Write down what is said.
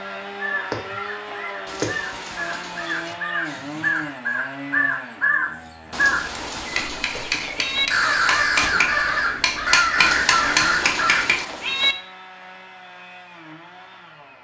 (no speech)